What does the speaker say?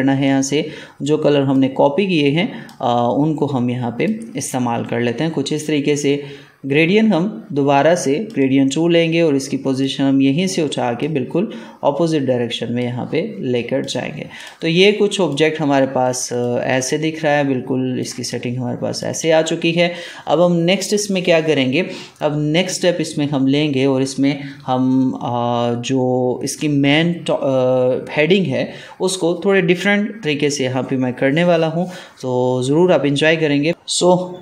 करना है। यहाँ से जो कलर हमने कॉपी किए हैं उनको हम यहाँ पे इस्तेमाल कर लेते हैं। कुछ इस तरीके से ग्रेडियंट हम दोबारा से ग्रेडियंट टूल लेंगे और इसकी पोजीशन हम यहीं से उठा के बिल्कुल ऑपोजिट डायरेक्शन में यहाँ पे लेकर जाएंगे। तो ये कुछ ऑब्जेक्ट हमारे पास ऐसे दिख रहा है, बिल्कुल इसकी सेटिंग हमारे पास ऐसे आ चुकी है। अब हम नेक्स्ट इसमें क्या करेंगे, अब नेक्स्ट स्टेप इसमें हम लेंगे और इसमें हम जो इसकी मेन हेडिंग है उसको थोड़े डिफरेंट तरीके से यहाँ पे मैं करने वाला हूँ, तो ज़रूर आप इंजॉय करेंगे। सो